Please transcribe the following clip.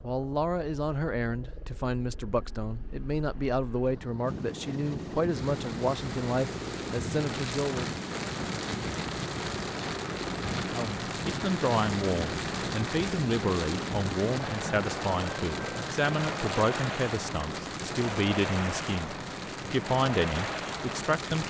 While Lara is on her errand to find Mr. Buckstone, it may not be out of the way to remark that she knew quite as much of Washington life as Senator Joel. Keep them dry and warm, and feed them liberally on warm and satisfying food. Examine for broken feather stumps still beaded in the skin. If you find any, extract them